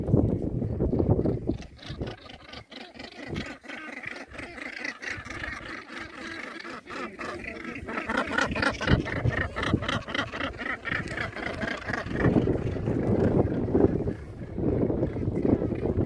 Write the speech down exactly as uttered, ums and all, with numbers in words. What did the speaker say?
(no speech)